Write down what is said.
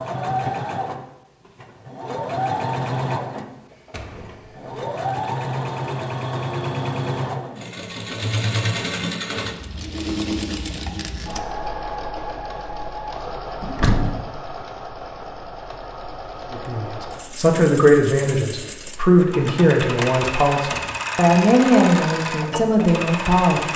Such are the great advantages proved inherent in the wise policy. There are many animals, and some of them are powerful.